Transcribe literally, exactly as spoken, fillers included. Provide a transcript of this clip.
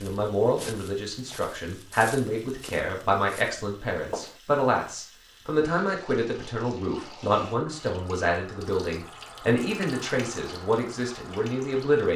My moral and religious instruction had been laid with care by my excellent parents, but alas, from the time I quitted the paternal roof, not one stone was added to the building, and even the traces of what existed were nearly obliterated.